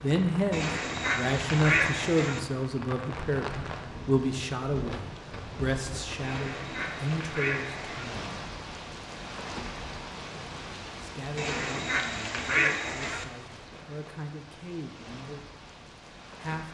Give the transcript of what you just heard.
Then heads, rash enough to show themselves above the parapet, will be shot away, breasts shattered, entrails torn. Scattered about, or a kind of cave, half